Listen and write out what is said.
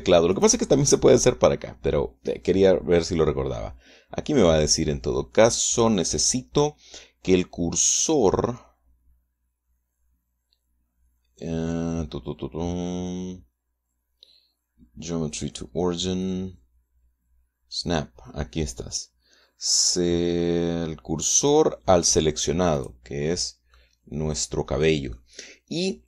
teclado. Lo que pasa es que también se puede hacer para acá, pero quería ver si lo recordaba. Aquí me va a decir en todo caso, necesito que el cursor... Geometry to Origin. Snap, aquí estás. El cursor al seleccionado, que es nuestro cabello. Y